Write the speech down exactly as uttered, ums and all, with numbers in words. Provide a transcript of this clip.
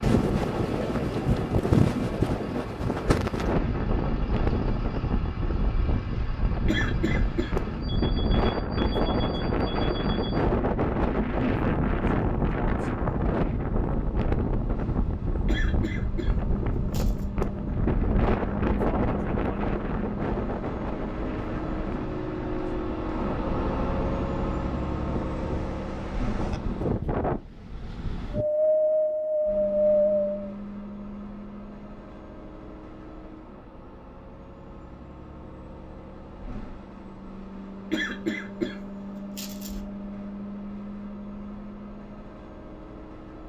(no speech)